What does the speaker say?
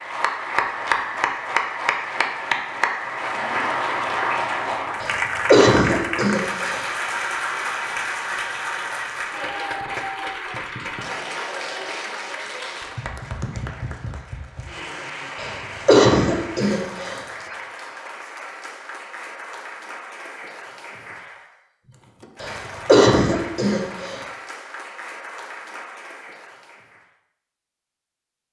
(no speech)